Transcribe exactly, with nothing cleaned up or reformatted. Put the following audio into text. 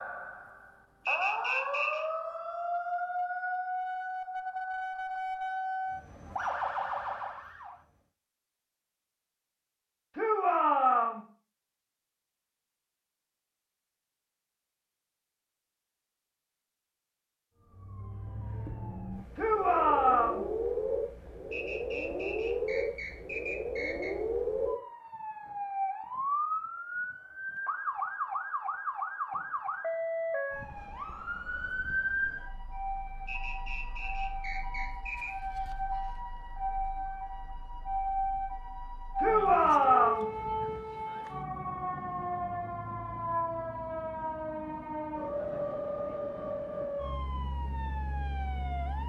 (no speech)